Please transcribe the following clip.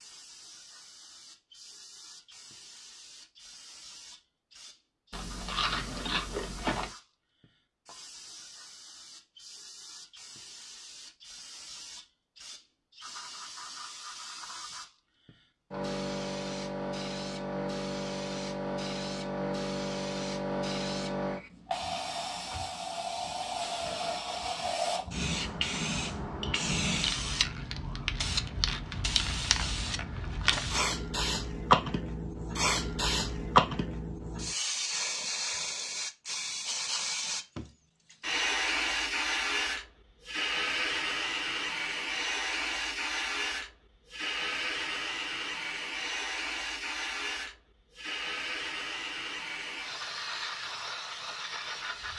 (no speech)